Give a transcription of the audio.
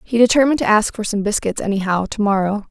He determined to ask for some biscuits anyhow tomorrow.